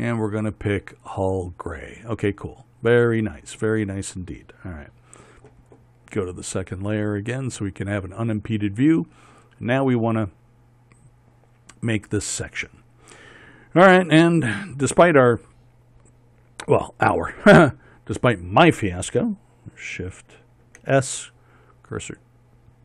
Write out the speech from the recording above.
And we're going to pick Hull Gray. Okay, cool. Very nice indeed. All right. Go to the second layer again so we can have an unimpeded view. Now we want to make this section. All right, and despite despite my fiasco, Shift S, cursor